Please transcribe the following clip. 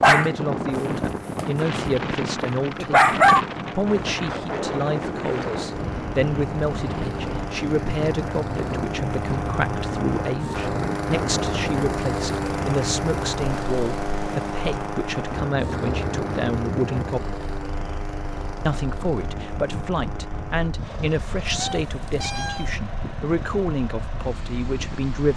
In the middle of the order, Enothea placed an old cloth, upon which she heaped live coals. Then with melted pitch she repaired a goblet which had become cracked through age. Next she replaced, in the smoke-stained wall, a peg which had come out when she took down the wooden goblet. Nothing for it but flight, and, in a fresh state of destitution, a recalling of poverty which had been driven